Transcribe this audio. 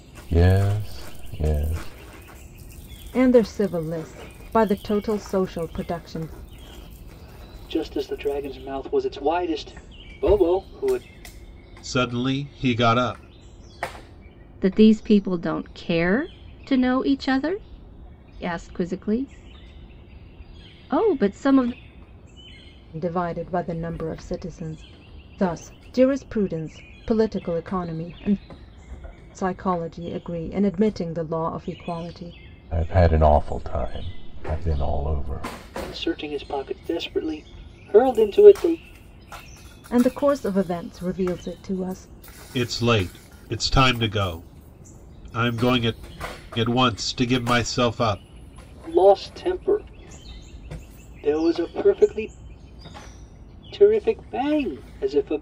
Yes, yes. And their civil list, by the total social production. Just as the dragon's mouth was its widest, Bobo, who had... Suddenly, he got up. That these people don't care to know each other? He asked quizzically. Oh, but some of them... Divided by the number of citizens. Thus, jurisprudence, political economy, and psychology agree in admitting the law of equality. I've had an awful time. I've been all over. Searching his pockets desperately, hurled into it the... And the course of events reveals it to us. It's late. It's time to go. I'm going at once to give myself up. Lost temper. There was a perfectly terrific bang, as if a